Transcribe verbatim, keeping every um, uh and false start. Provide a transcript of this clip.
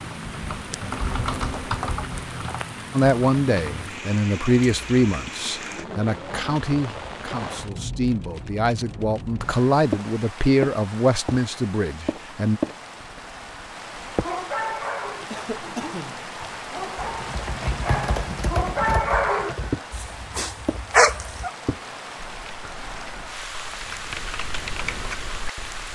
On that one day, and in the previous three months, then a county council steamboat, the Isaac Walton, collided with a pier of Westminster Bridge, and